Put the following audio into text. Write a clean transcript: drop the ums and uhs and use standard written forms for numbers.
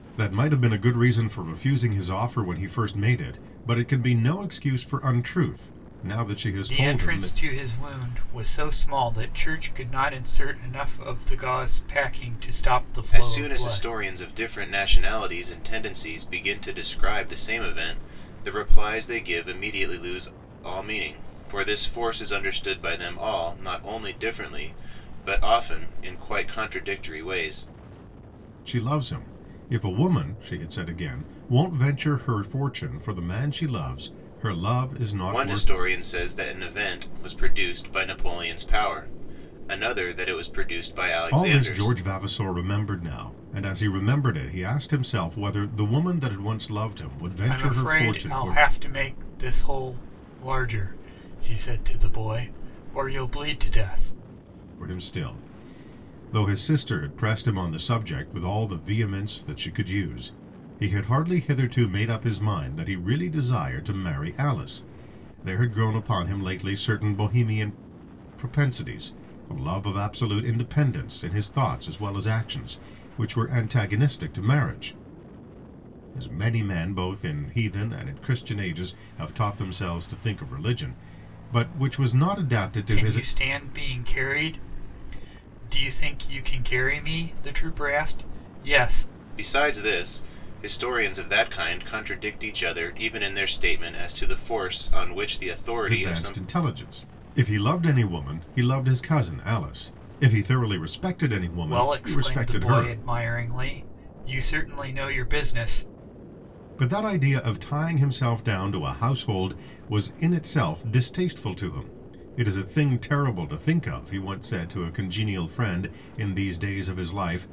That might have been a good reason for refusing his offer when he first made it, but it can be no excuse for untruth, now that she has told him that... The entrance to his wound was so small that Church could not insert enough of the gauze packing to stop the flow of blood. As soon as historians of different nationalities and tendencies begin to describe the same event, the replies they give immediately lose all meaning, for this force is understood by them all not only differently, but often in quite contradictory ways. She loves him. If a woman, she had said again, won't venture her fortune for the man she loves, her love is not worth it. One historian says that an event was produced by Napoleon's power, another that it was produced by Alexander's. All this George Vavasor remembered now, and as he remembered it, he asked himself whether the woman that had once loved him would venture her fortune for... I'm afraid I'll have to make this hole larger, he said to the boy, or you'll bleed to death. For him still. Though his sister had pressed him on the subject with all the vehemence that she could use, he had hardly hitherto made up his mind that he really desired to marry Alice. There had grown upon him lately certain bohemian propensities, a love of absolute independence in his thoughts as well as actions, which were antagonistic to marriage. As many men, both in heathen and in Christian ages, have taught themselves to think of religion, but which was not adapted to his... Can you stand being carried? Do you think you can carry me? The trooper asked. Yes. Besides this, historians of that kind contradict each other even in their statement as to the force on which the authority of some... intelligence. If he loved any woman, he loved his cousin, Alice. If he thoroughly respected any woman, he respected her. Well, exclaimed the boy admiringly, you certainly know your business. But that idea of tying himself down to a household was in itself distasteful to him. It is a thing terrible to think of, he once said to a congenial friend in these days of his life,